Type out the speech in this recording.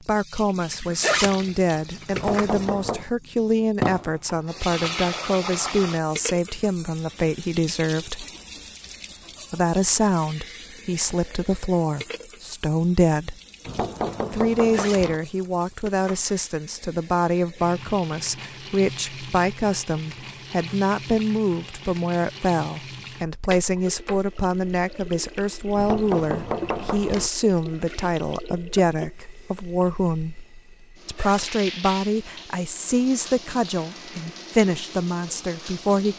Barcomas was stone dead, and only the most Herculean efforts on the part of Darkova's female saved him from the fate he deserved. Without a sound, he slipped to the floor, stone dead. 3 days later he walked without assistance to the body of Barcomas, which, by custom, had not been moved from where it fell, and placing his foot upon the neck of his erstwhile ruler, he assumed the title of Jeddak of Warhun. His prostrate body, I seized the cudgel and finished the monster before he